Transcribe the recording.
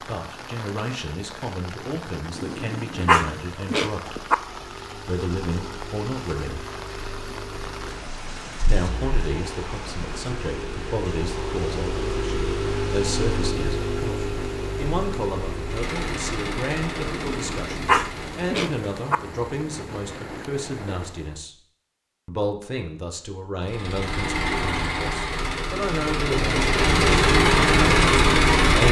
but generation is common to all things that can be generated and grow, whether living or not living. Now, quantity is the proximate subject to qualities that cause evolution, as surface is of color. In one column of the paper we see a grand ethical discussion, and in another the droppings of most accursed nastiness. A bold thing thus to array in an unprincipled concourse, but I know that